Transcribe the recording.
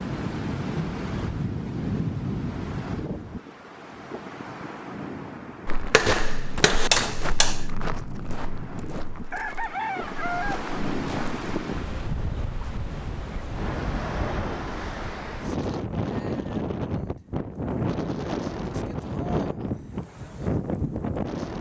Let's get the hole.